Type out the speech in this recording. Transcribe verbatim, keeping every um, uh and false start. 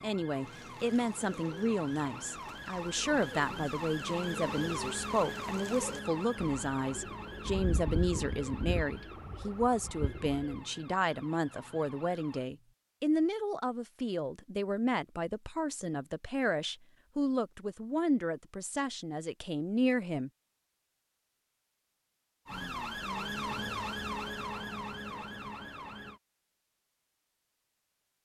Anyway, it meant something real nice. I was sure of that by the way James Ebenezer spoke and the wistful look in his eyes. James Ebenezer isn't married. He was to have been, and she died a month afore the wedding day. In the middle of a field, they were met by the parson of the parish, who looked with wonder at the procession as it came near him.